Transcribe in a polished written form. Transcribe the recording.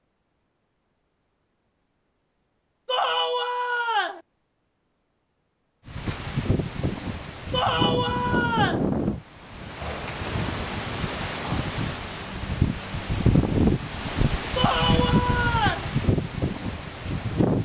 Boa! Boa!